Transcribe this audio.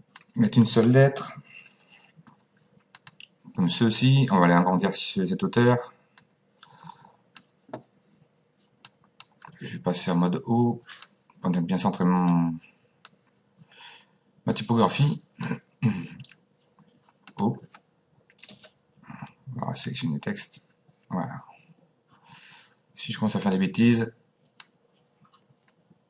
mettre une seule lettre, comme ceci. On va aller agrandir cette hauteur. Je vais passer en mode haut pour bien centrer ma typographie. Haut. On va sélectionner le texte. Voilà. Si je commence à faire des bêtises,